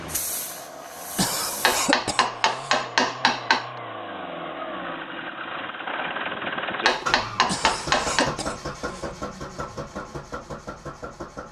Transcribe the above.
(no speech)